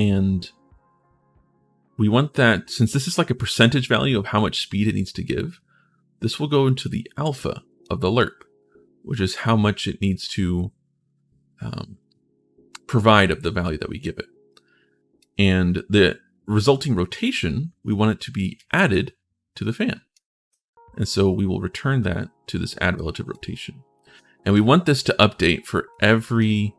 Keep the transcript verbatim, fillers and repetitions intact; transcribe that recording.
And we want that, since this is like a percentage value of how much speed it needs to give, this will go into the alpha of the lerp, which is how much it needs to um, provide of the value that we give it. And the resulting rotation, we want it to be added to the fan. And so we will return that to this add relative rotation. And we want this to update for every